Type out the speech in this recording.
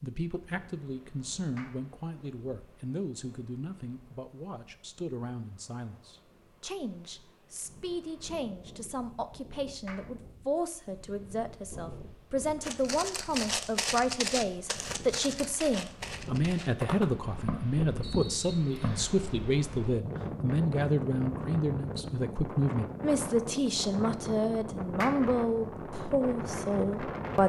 The people actively concerned went quietly to work, and those who could do nothing but watch stood around in silence. Change, speedy change to some occupation that would force her to exert herself, presented the one promise of brighter days that she could see. A man at the head of the coffin, a man at the foot, suddenly and swiftly raised the lid. The men gathered round, craned their necks with a quick movement. Miss Letitia muttered and mumbled, poor soul.